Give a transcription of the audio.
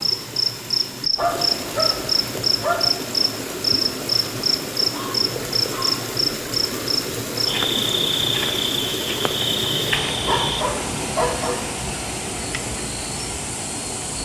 (no speech)